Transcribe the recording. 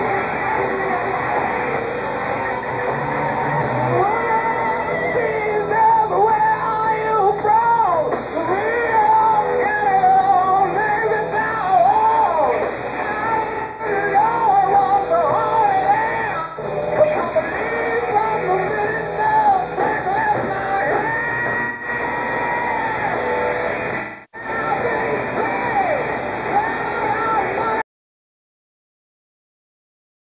(no speech)